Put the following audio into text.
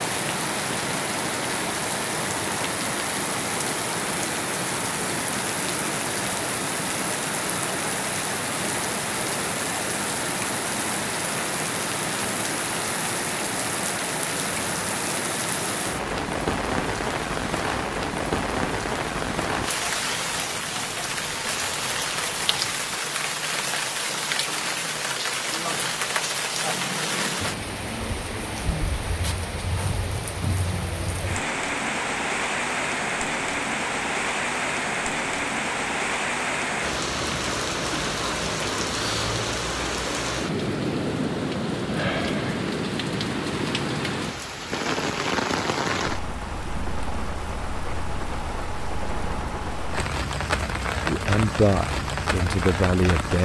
And dive into the valley of death.